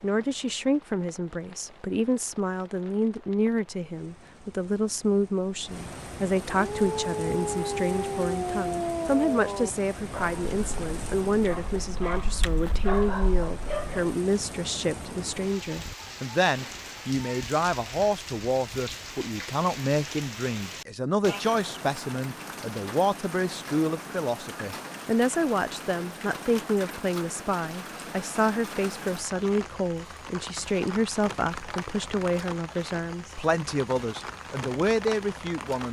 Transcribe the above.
Nor did she shrink from his embrace, but even smiled and leaned nearer to him with a little smooth motion, as they talked to each other in some strange foreign tongue. Some had much to say of her pride and insolence, and wondered if Mrs. Montresor would tamely yield her mistress-ship to the stranger. And then, you may drive a horse to water, but you cannot make him drink, is another choice specimen of the Waterbury School of Philosophy. And as I watched them, not thinking of playing the spy, I saw her face grow suddenly cold, and she straightened herself up and pushed away her lover's arms. Plenty of others, and the way they refute one another